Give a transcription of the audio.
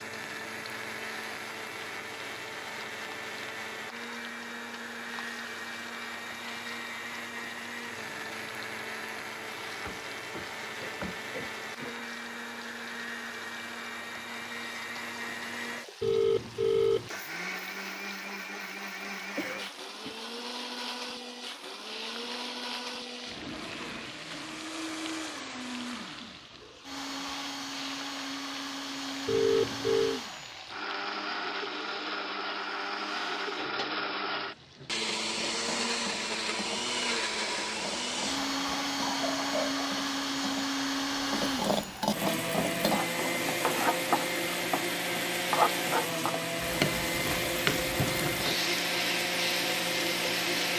(no speech)